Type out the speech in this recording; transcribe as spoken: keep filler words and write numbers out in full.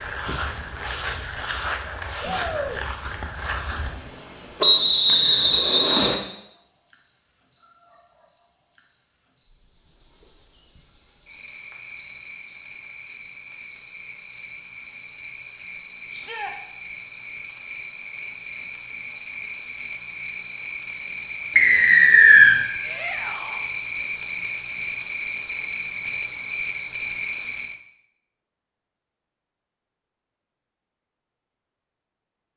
(no speech)